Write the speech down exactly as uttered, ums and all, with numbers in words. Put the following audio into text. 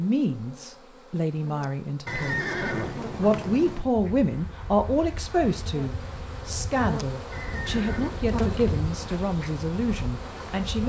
"Means," Lady Myrie interposed, "what we poor women are all exposed to scandal." She had not yet forgiven Mr. Romsey's allusion, and she